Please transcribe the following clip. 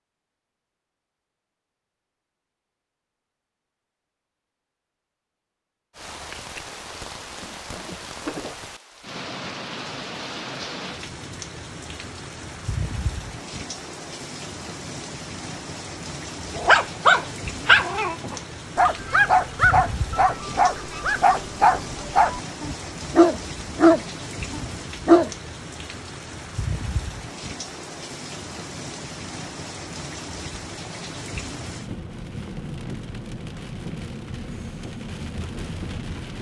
(no speech)